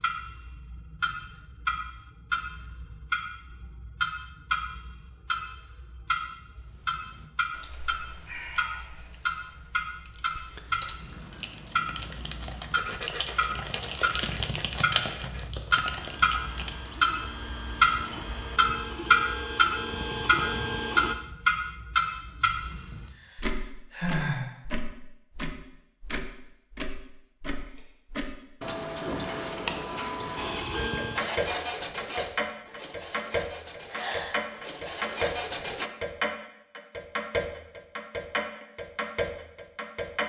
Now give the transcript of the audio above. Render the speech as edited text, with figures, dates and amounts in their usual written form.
(no speech)